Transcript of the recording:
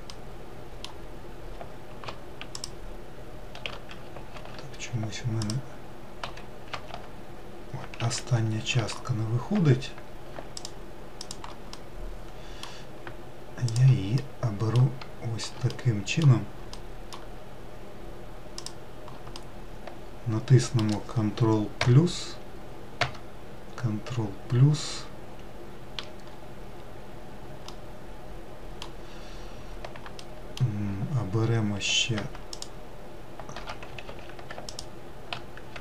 Чомусь у мене остання частка не виходить. Я її оберу ось таким чином. Натиснемо Ctrl+, оберемо ще